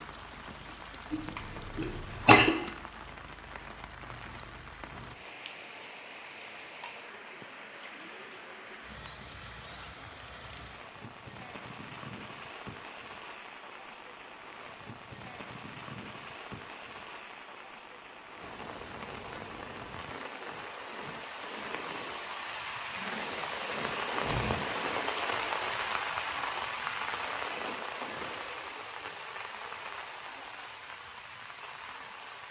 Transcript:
(no speech)